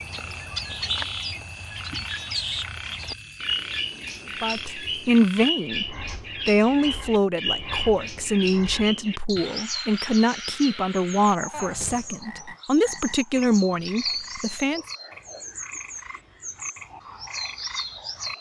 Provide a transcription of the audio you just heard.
But in vain. They only floated like corks in the enchanted pool and could not keep underwater for a second. On this particular morning, the fancy